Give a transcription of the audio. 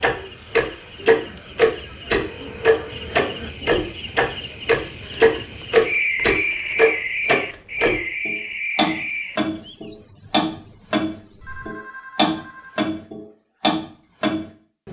(no speech)